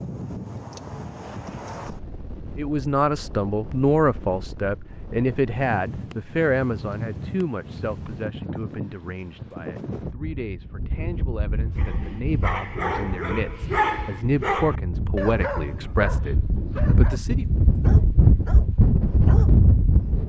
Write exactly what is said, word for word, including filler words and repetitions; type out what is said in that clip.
It was not a stumble, nor a false step, and if it had, the fair Amazon had too much self-possession to have been deranged by it. Three days for tangible evidence that the nabob was in their midst, as Nib Corkins poetically expressed it. But the city...